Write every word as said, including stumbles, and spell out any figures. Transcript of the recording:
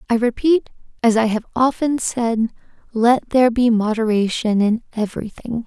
I repeat, as I have often said, let there be moderation in everything.